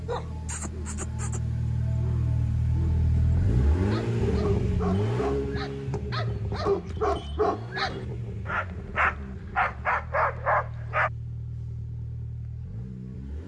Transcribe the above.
(no speech)